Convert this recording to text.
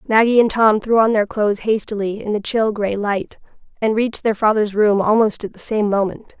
Maggie and Tom threw on their clothes hastily in the chill gray light and reached their father's room almost at the same moment.